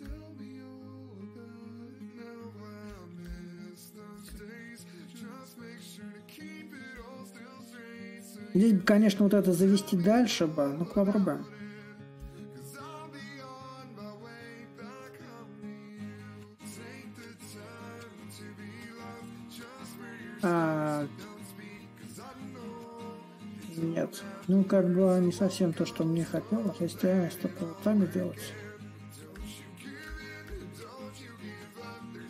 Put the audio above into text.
Tell me all about it now. I miss those days. Just make sure to keep it all still straight. Здесь бы, конечно, вот это завести дальше бы, ну попробуем. Нет, ну как бы не совсем то, что мне хотелось. Я стараюсь только вот там сделать.